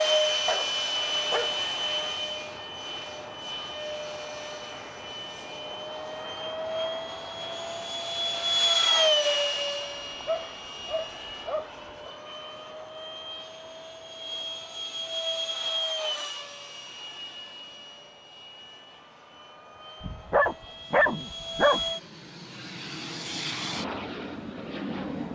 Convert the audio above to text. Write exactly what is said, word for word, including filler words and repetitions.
(no speech)